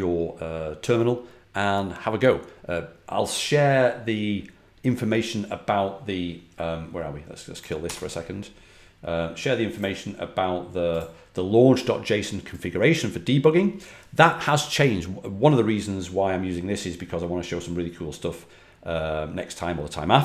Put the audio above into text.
your terminal and have a go. I'll share the information about the where are we? Let's kill this for a second. Share the information about the launch.json configuration for debugging. That has changed. One of the reasons why I'm using this is because I want to show some really cool stuff next time or the time after.